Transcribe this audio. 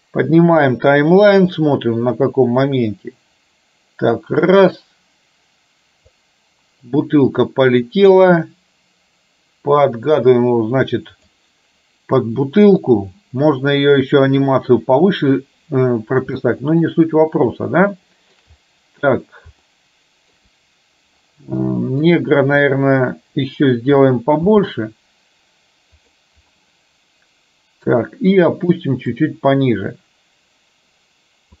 Поднимаем таймлайн, смотрим на каком моменте. Так, раз. Бутылка полетела. Подгадываем его, значит, под бутылку. Можно ее еще анимацию повыше прописать, но не суть вопроса, да? Так. Негра, наверное, еще сделаем побольше. Так, и опустим чуть-чуть пониже.